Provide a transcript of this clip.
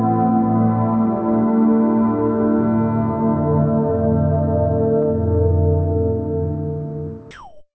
(no speech)